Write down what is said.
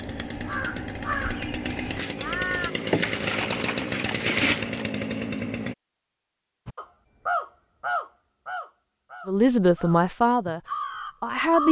Elizabeth and my father, I hardly